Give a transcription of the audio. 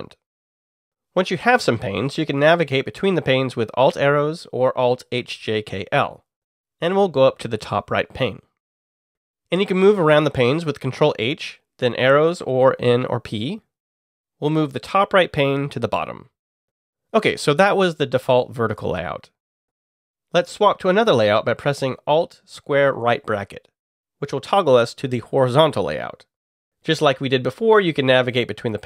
Once you have some panes, you can navigate between the panes with Alt arrows or Alt HJKL, and we'll go up to the top right pane. And you can move around the panes with Control H, then arrows or N or P. We'll move the top right pane to the bottom. Okay, so that was the default vertical layout. Let's swap to another layout by pressing Alt square right bracket, which will toggle us to the horizontal layout. Just like we did before, you can navigate between the